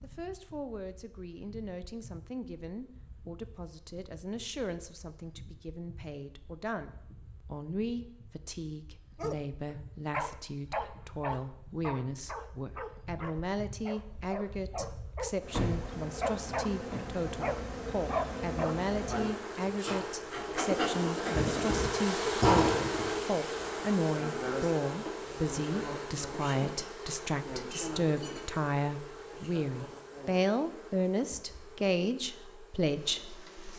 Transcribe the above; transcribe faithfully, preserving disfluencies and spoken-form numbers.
The first four words agree in denoting something given or deposited as an assurance of something to be given, paid, or done. Ennui, fatigue, labour, lassitude, toil, weariness, work. Abnormality, aggregate, exception, monstrosity, total. Paul. Abnormality, aggregate, exception, monstrosity, total. Paul. Annoy, bore, busy, disquiet, distract, disturb, tire, weary. Bail, earnest, gauge, pledge,